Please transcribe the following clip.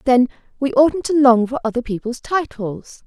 then we oughtn't to long for other people's titles.